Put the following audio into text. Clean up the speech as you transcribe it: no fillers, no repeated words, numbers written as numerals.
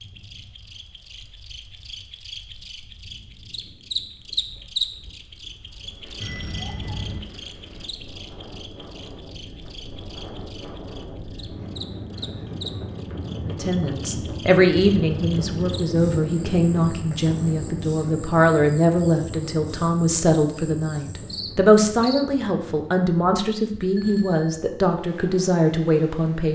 Attendance. Every evening when his work was over, he came knocking gently at the door of the parlor and never left until Tom was settled for the night. The most silently helpful, undemonstrative being he was that Doctor could desire to wait upon patients.